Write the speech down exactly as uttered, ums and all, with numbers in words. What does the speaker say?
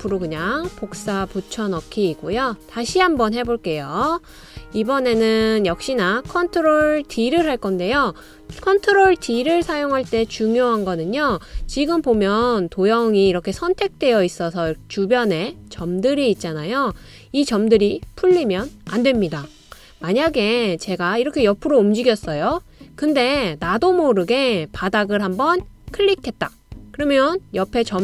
앞으로 그냥 복사 붙여넣기이고요. 다시 한번 해볼게요. 이번에는 역시나 컨트롤 D를 할 건데요. 컨트롤 D를 사용할 때 중요한 거는요. 지금 보면 도형이 이렇게 선택되어 있어서 주변에 점들이 있잖아요. 이 점들이 풀리면 안 됩니다. 만약에 제가 이렇게 옆으로 움직였어요. 근데 나도 모르게 바닥을 한번 클릭했다. 그러면 옆에 점